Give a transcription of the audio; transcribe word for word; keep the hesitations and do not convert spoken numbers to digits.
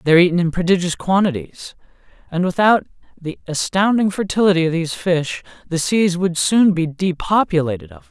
They're eaten in prodigious quantities, and without the astounding fertility of these fish, the seas would soon be depopulated of.